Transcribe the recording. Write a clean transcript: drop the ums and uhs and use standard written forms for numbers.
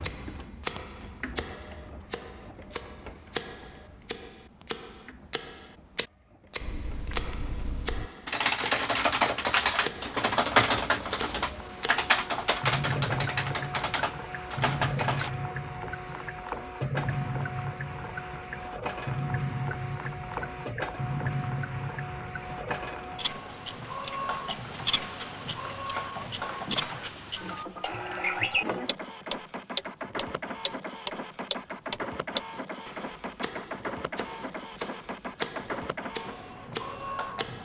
(no speech)